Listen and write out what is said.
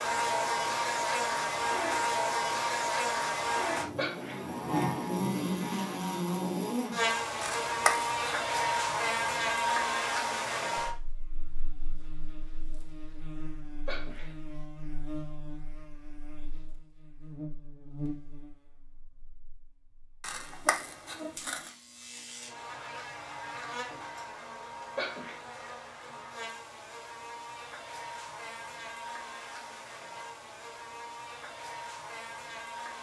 (no speech)